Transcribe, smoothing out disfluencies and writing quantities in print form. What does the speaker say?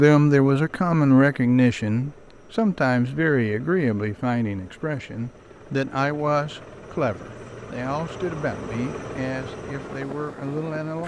them there was a common recognition, sometimes very agreeably finding expression, that I was clever. They all stood about me as if they were a little at a loss.